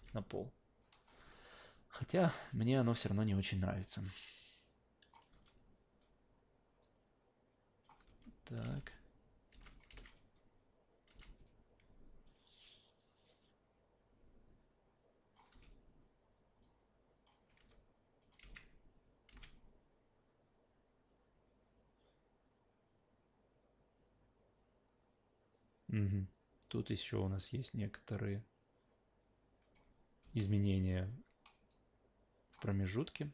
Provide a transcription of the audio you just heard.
на пол. Хотя мне оно все равно не очень нравится. Так. Угу. Тут еще у нас есть некоторые изменения в промежутке.